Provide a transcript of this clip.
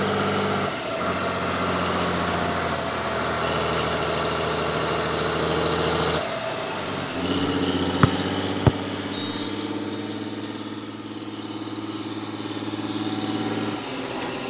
(no speech)